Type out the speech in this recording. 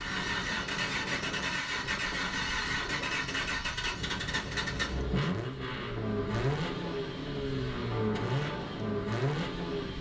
(no speech)